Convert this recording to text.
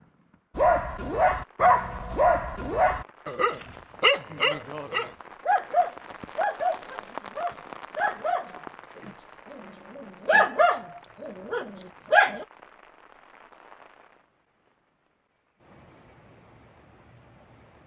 (no speech)